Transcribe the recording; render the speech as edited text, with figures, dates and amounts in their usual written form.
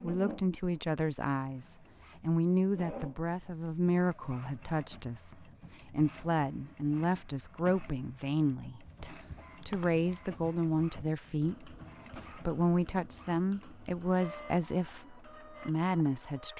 We looked into each other's eyes, and we knew that the breath of a miracle had touched us and fled and left us groping vainly to raise the Golden One to their feet. But when we touched them, it was as if madness had struck